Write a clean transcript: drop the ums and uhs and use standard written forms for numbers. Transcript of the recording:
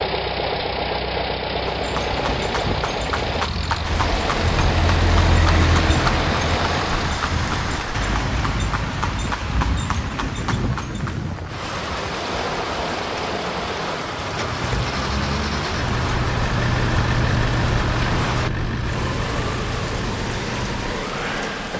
(no speech)